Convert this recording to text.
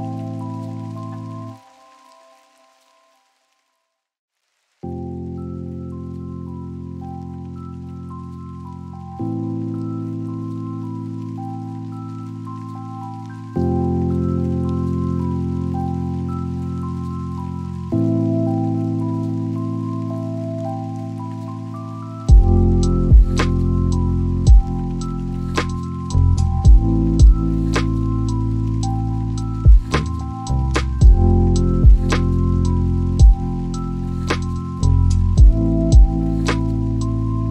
(no speech)